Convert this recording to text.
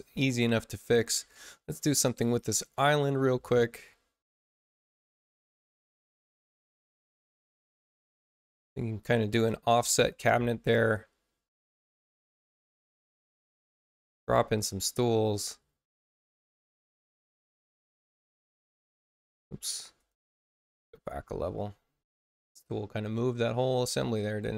easy enough to fix. Let's do something with this island real quick. You can kind of do an offset cabinet there. Drop in some stools. Oops. Go back a level. Stool kind of moved that whole assembly there, didn't it?